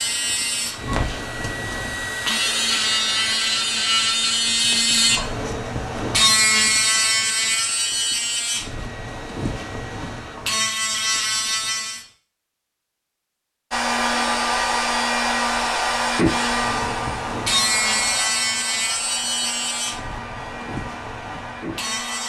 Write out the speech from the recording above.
(no speech)